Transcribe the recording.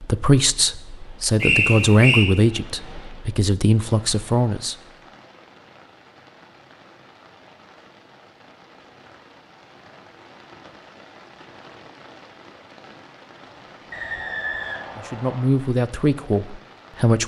The priests said that the gods were angry with Egypt because of the influx of foreigners. I should not move without 3 cor. How much